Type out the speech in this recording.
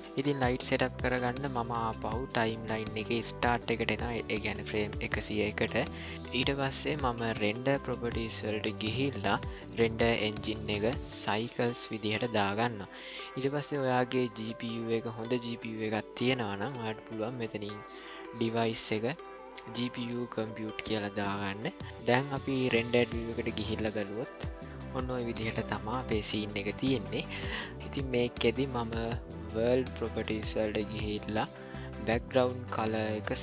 ඉතින් light setup කරගන්න මම ආපහු ටයිම් ලයින් එක ස්ටාර්ට් එකට එන ඒ කියන්නේ ෆ්‍රේම් 101ට ඊට පස්සේ මම රෙන්ඩර් ප්‍රොපර්ටිස් වලට ගිහිල්ලා රෙන්ඩර් එන්ජින් එක සයිකල්ස් විදිහට දාගන්නවා. ඊට පස්සේ ඔයාගේ GPU එක හොඳ GPU එකක් තියෙනවා නම් ඔයාලට පුළුවන් මෙතනින් device එක GPU compute කියලා දාගන්න. දැන් අපි rendered view එකට ගිහිල්ලා බලුවොත් ඔන්න ඔය විදිහට තමයි අපේ scene එක තියෙන්නේ. ඉතින් මේකෙදි මම world properties වලට ගිහිල්ලා background color එක